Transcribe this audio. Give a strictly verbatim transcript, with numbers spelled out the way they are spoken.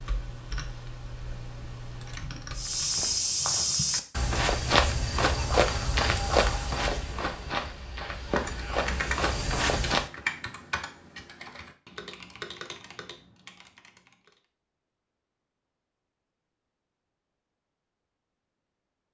(no speech)